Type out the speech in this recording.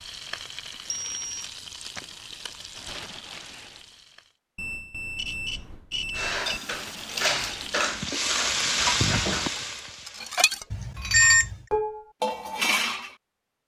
(no speech)